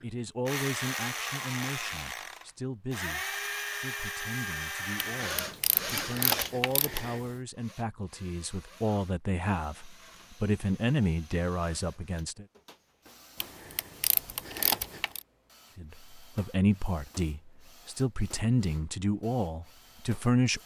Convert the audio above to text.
It is always in action and motion, still busy, still pretending to be all, to furnish all the powers and faculties with all that they have. But if an enemy dare rise up against it, of any part, still pretending to do all, to furnish